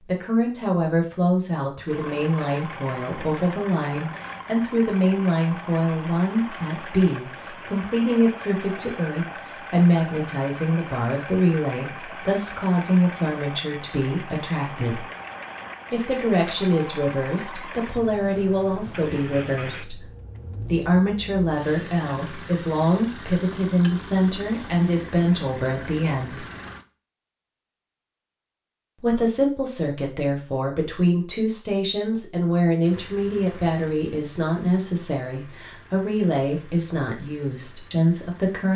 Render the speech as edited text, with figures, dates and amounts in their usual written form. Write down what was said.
The current, however, flows out through the main line coil over the line and through the main line coil 1 at B, completing its circuit to earth and magnetizing the bar of the relay, thus causing its armature to be attracted. If the direction is reversed, the polarity will also be reversed. The armature lever L is long, pivoted in the center, and is bent over at the end. With a simple circuit, therefore, between two stations and where an intermediate battery is not necessary, a relay is not used. Of the current